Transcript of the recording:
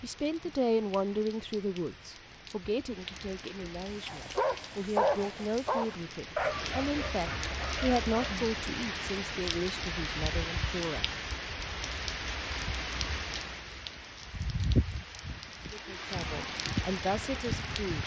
We spent the day in wandering through the woods, forgetting to take any nourishment, for we had brought no food with him, and in fact he had not thought to eat since the arrest of his mother and Cora. Little trouble, and thus it is proved